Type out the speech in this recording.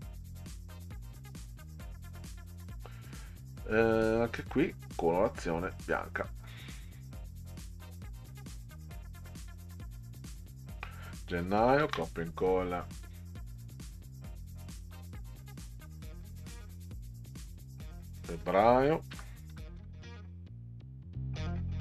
Anche qui colorazione bianca. Gennaio, copia e incolla. Febbraio.